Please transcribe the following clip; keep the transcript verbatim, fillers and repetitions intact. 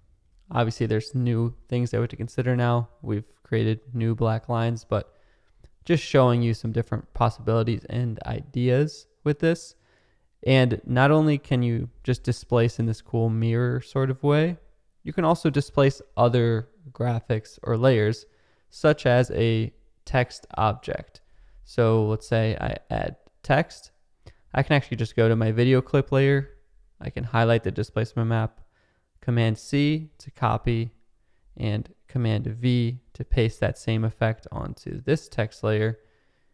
Obviously, there's new things that we have to consider now. We've created new black lines, but just showing you some different possibilities and ideas with this. And not only can you just displace in this cool mirror sort of way, you can also displace other graphics or layers, such as a text object. So let's say I add text. I can actually just go to my video clip layer. I can highlight the displacement map, Command C to copy, and Command V to paste that same effect onto this text layer.